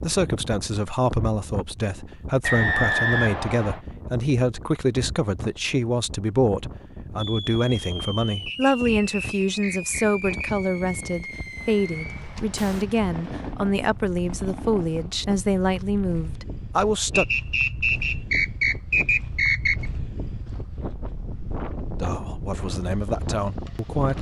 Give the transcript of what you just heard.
The circumstances of Harper Malathorpe's death had thrown Pratt and the maid together, and he had quickly discovered that she was to be bought, and would do anything for money. Lovely interfusions of sobered colour rested, faded, returned again on the upper leaves of the foliage as they lightly moved. I was stuck. Oh, what was the name of that town? Quietly